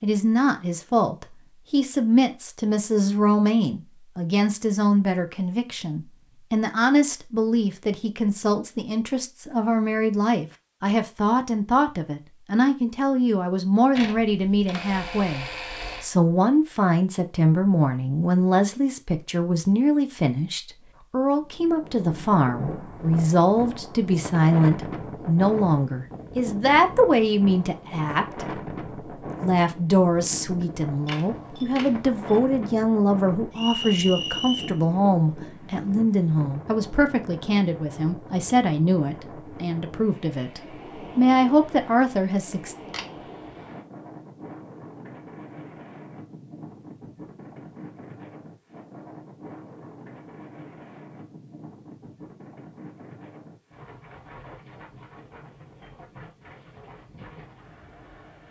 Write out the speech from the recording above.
It is not his fault. He submits to Mrs. Romayne against his own better conviction, in the honest belief that he consults the interests of our married life. I have thought and thought of it, and I can tell you I was more than ready to meet him half way." So one fine September morning, when Leslie's picture was nearly finished, Earle came up to the farm, resolved to be silent no longer. "Is that the way you mean to act?" laughed Doris, sweet and low. "You have a devoted young lover who offers you a comfortable home at Lindenholm." I was perfectly candid with him. I said I knew it, and approved of it. "May I hope that Arthur has succeeded?"